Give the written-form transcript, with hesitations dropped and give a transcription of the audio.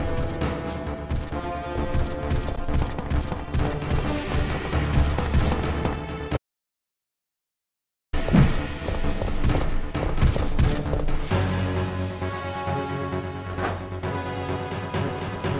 (no speech)